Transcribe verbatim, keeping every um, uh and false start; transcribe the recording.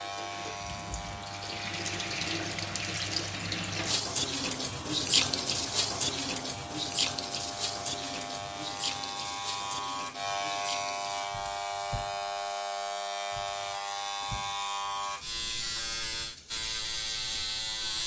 (no speech)